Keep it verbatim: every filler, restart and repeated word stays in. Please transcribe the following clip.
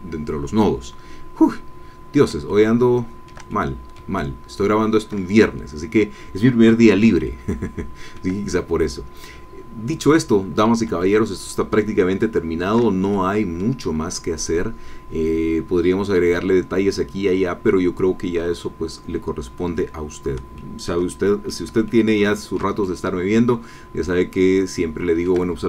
dentro de los nodos. Uf, dioses, hoy ando mal, mal. Estoy grabando esto un viernes, así que es mi primer día libre. Así que quizá por eso. Dicho esto, damas y caballeros, esto está prácticamente terminado, no hay mucho más que hacer. Eh, podríamos agregarle detalles aquí y allá, pero yo creo que ya eso pues le corresponde a usted. Sabe usted, si usted tiene ya sus ratos de estarme viendo, ya sabe que siempre le digo, bueno, pues,